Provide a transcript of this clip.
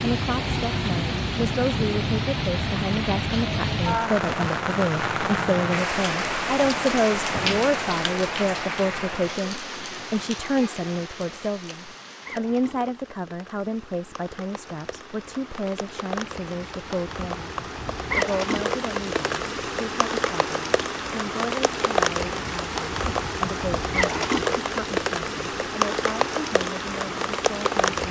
When the clock struck 9, Miss Rosalie would take her place behind the desk on the platform further end of the room, and say a little prayer. "I don't suppose your father would care if the votes were taken?" And she turned suddenly towards Sylvia. On the inside of the cover, held in place by tiny straps, were 2 pairs of shining scissors with gold handles. The gold-mounted LED, shaped like a spyglass, came glowing to life with the icons and the gold handle. 'Tis cotton stencil, and they all contain the denoted historic